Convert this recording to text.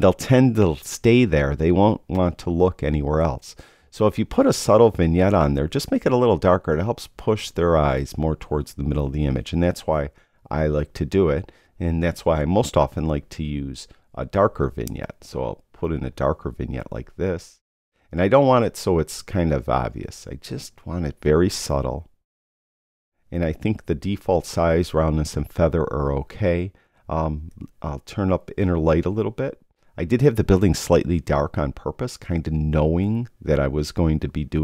they'll tend to stay there. They won't want to look anywhere else. So if you put a subtle vignette on there, just make it a little darker. It helps push their eyes more towards the middle of the image. And that's why I like to do it. And that's why I most often like to use a darker vignette. So I'll put in a darker vignette like this. And I don't want it so it's kind of obvious. I just want it very subtle. And I think the default size, roundness, and feather are okay. I'll turn up inner light a little bit. I did have the building slightly dark on purpose, kind of knowing that I was going to be doing